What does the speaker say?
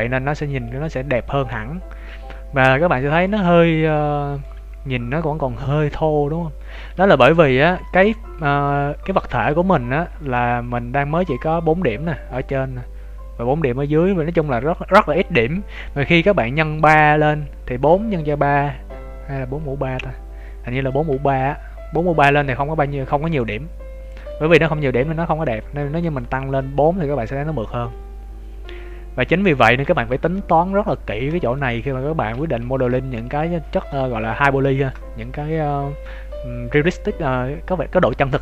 nên nó sẽ nhìn nó sẽ đẹp hơn hẳn. Và các bạn sẽ thấy nó hơi nhìn nó còn hơi thô, đúng không? Đó là bởi vì á cái vật thể của mình á là mình đang mới chỉ có 4 điểm nè ở trên nè, và 4 điểm ở dưới, và nói chung là rất là ít điểm. Và khi các bạn nhân 3 lên thì 4 nhân cho 3 hay là 4 mũ 3 ta, hình như là 4 mũ 3 4 mũ 3 lên thì không có nhiều điểm, bởi vì nó không nhiều điểm nên nó không có đẹp. Nên nếu như mình tăng lên 4 thì các bạn sẽ thấy nó mượt hơn. Và chính vì vậy nên các bạn phải tính toán rất là kỹ cái chỗ này khi mà các bạn quyết định modeling những cái chất gọi là hyperbole, những cái realistic, có độ chân thực